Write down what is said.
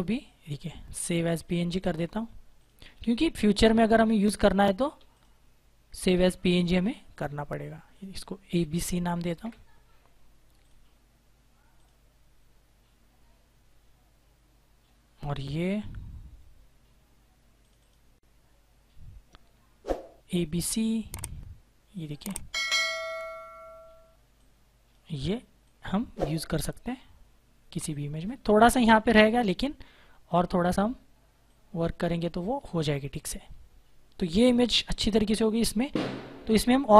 भी, ठीक है, सेव एज PNG कर देता हूँ, क्योंकि फ्यूचर में अगर हमें यूज करना है तो सेव एज PNG हमें करना पड़ेगा। इसको ABC नाम देता हूँ। और ये ABC, ये देखिए, ये हम यूज कर सकते हैं किसी भी इमेज में। थोड़ा सा यहाँ पे रहेगा, लेकिन और थोड़ा सा हम वर्क करेंगे तो वो हो जाएगी ठीक से। तो ये इमेज अच्छी तरीके से होगी इसमें। तो इसमें हम और